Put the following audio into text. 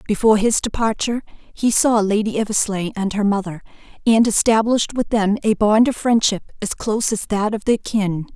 Before his departure, he saw Lady Eversley and her mother, and established with them a bond of friendship as close as that of their kin.